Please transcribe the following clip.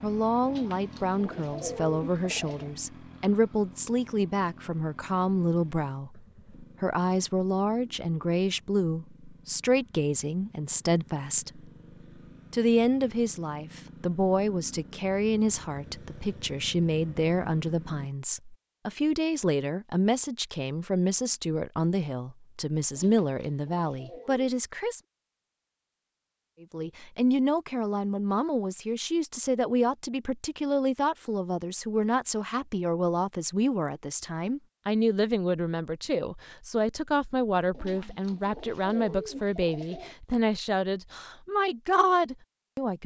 Her long, light brown curls fell over her shoulders and rippled sleekly back from her calm little brow. Her eyes were large and grayish blue, straight-gazing and steadfast. To the end of his life, the boy was to carry in his heart the picture she made there under the pines. A few days later a message came from Mrs. Stewart on the hill to Mrs. Miller in the valley. "But it is Christmas, and you know, Caroline, when Mamma was here she used to say that we ought to be particularly thoughtful of others who were not so happy or well off as we were at this time." I knew Living would remember too, so I took off my waterproof and wrapped it round my books for a baby. Then I shouted, "My God!" I knew I could